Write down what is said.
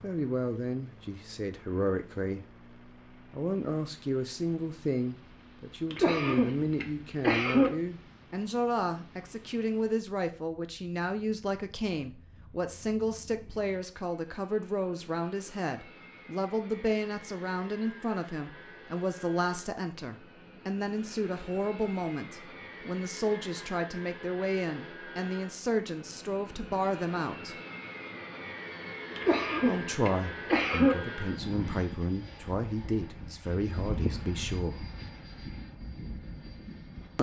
"Very well then," she said heroically. "I won't ask you a single thing, but you'll tell me the minute you can, won't you?" Enjolras, executing with his rifle, which he now used like a cane, what single stick players call the covered rose round his head, levelled the bayonets around and in front of him, and was the last to enter. And then ensued a horrible moment, when the soldiers tried to make their way in, and the insurgents strove to bar them out. "I'll try," and get a pencil and paper, and try he did, as very hard is, be sure.